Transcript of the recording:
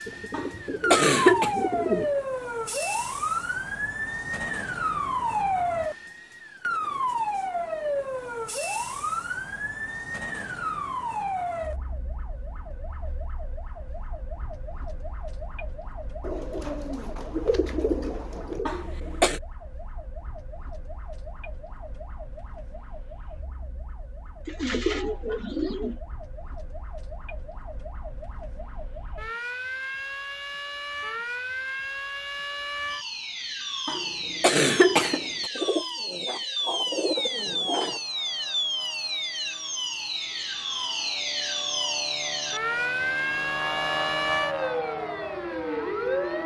(no speech)